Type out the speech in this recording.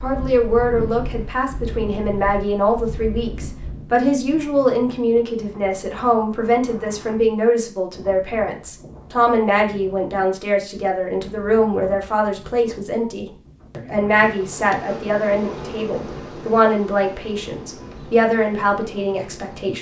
Hardly a word or look had passed between him and Maggie in all the 3 weeks, but his usual incommunicativeness at home prevented this from being noticeable to their parents. Tom and Maggie went downstairs together into the room where their father's place was empty, and Maggie sat at the other end of the table, the one in blank patience, the other in palpitating expectation.